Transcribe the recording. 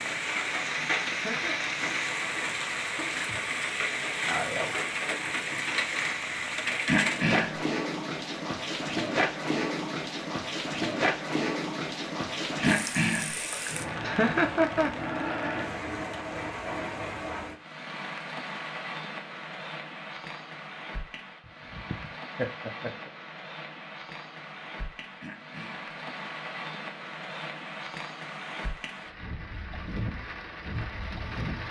(no speech)